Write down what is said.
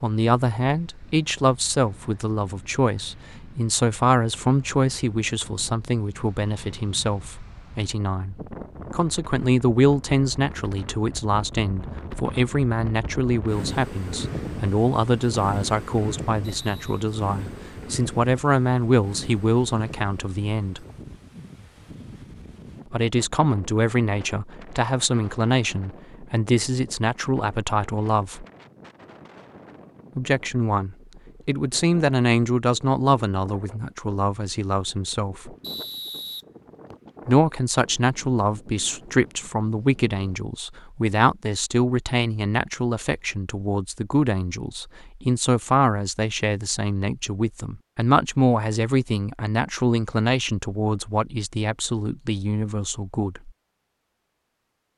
On the other hand, each loves self with the love of choice, insofar as from choice he wishes for something which will benefit himself. 89. Consequently, the will tends naturally to its last end, for every man naturally wills happiness, and all other desires are caused by this natural desire, since whatever a man wills, he wills on account of the end. But it is common to every nature to have some inclination, and this is its natural appetite or love. Objection 1. It would seem that an angel does not love another with natural love as he loves himself. Nor can such natural love be stripped from the wicked angels, without their still retaining a natural affection towards the good angels, insofar as they share the same nature with them. And much more has everything a natural inclination towards what is the absolutely universal good.